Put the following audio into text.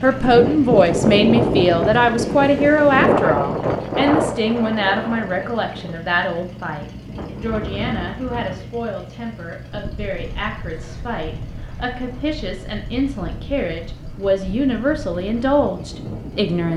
Her potent voice made me feel that I was quite a hero after all, and the sting went out of my recollection of that old fight. Georgiana, who had a spoiled temper, a very acrid spite, a capricious and insolent carriage, was universally indulged. Ignorant